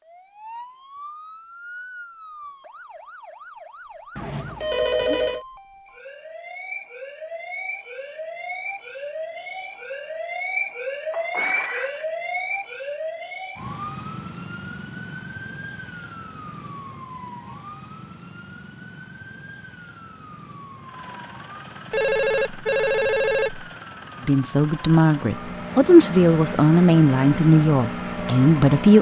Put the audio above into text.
Been so good to Margaret. Watsonville was on a main line to New York, and but a few